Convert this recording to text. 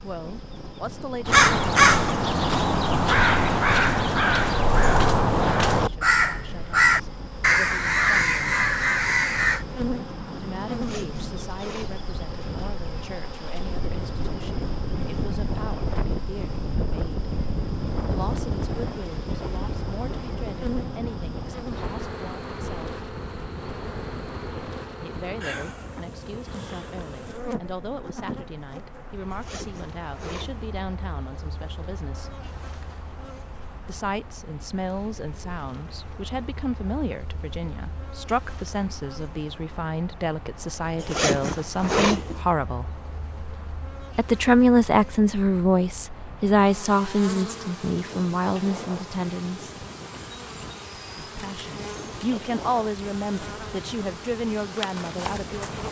Well, what's the latest trend in gaming? Let's talk about the latest new generation of action games. Everything in between, really. In Adam Age, society represented more than the church or any other institution. It was a power to be feared and obeyed. The loss of its goodwill was a loss more to be dreaded than anything except the loss of life itself. He ate very little and excused himself early, and although it was Saturday night, he remarked as he went out that he should be downtown on some special business. The sights and smells and sounds, which had become familiar to Virginia, struck the senses of these refined, delicate society girls as something horrible. At the tremulous accents of her voice, his eyes softened instantly from wildness into tenderness. Passion. You can always remember that you have driven your grandmother out of your